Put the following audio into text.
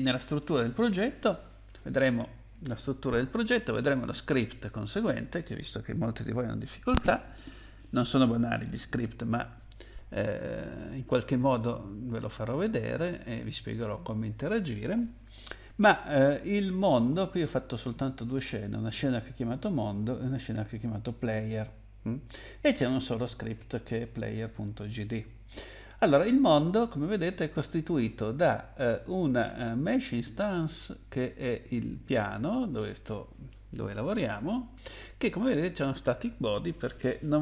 Nella struttura del progetto vedremo lo script conseguente, che visto che molti di voi hanno difficoltà, non sono banali gli script, ma in qualche modo ve lo farò vedere e vi spiegherò come interagire. Ma il mondo, qui ho fatto soltanto due scene, una scena che ho chiamato mondo e una scena che ho chiamato player, e c'è un solo script che è player.gd. Allora, il mondo, come vedete, è costituito da una mesh instance, che è il piano dove lavoriamo, che come vedete c'è uno static body perché non